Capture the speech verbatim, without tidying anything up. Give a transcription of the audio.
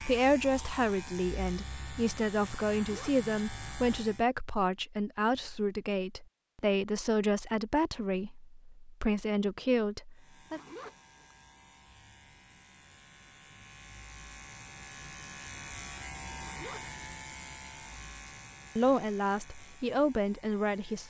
Pierre dressed hurriedly and, instead of going to see them, went to the back porch and out through the gate. "They, the soldiers at the battery. Prince Andrew killed. But alone at last, he opened and read his